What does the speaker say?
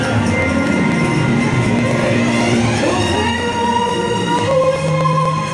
(no speech)